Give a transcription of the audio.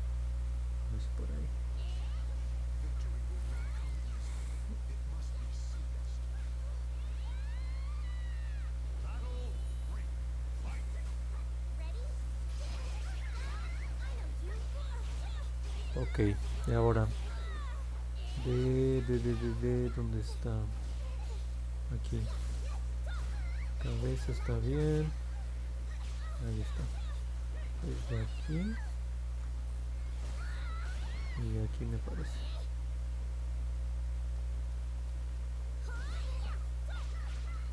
Es por ahí. Ok, y ahora ¿dónde está? Aquí. Cabeza está bien. Ahí está. Desde aquí. Y aquí me parece.